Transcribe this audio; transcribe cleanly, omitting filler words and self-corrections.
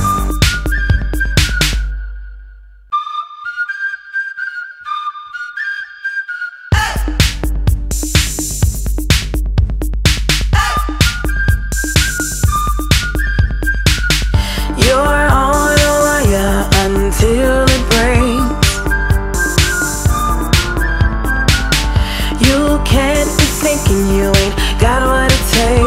Till it breaks. You can't be thinking you ain't got what it takes.